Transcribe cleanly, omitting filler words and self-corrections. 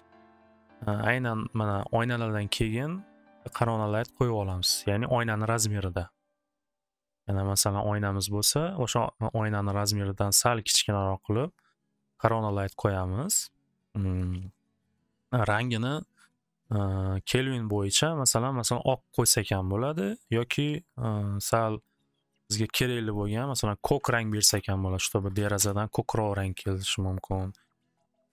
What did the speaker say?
aynan mana oynalardan keyin Corona Light qo'yib olamiz, ya'ni oynani razmerida. Yana masalan oynamiz bo'lsa, o'sha oynani razmeridan sal kichkinaroq qilib Corona Light qo'yamiz. Rangini Kelvin bo'yicha masalan oq qo'ysak ham bo'ladi yoki sal bizga kerakli bo'lgan masalan ko'k rang bersak ham bo'ladi, чтобы derazadan ko'kroq rang kelishi mumkin.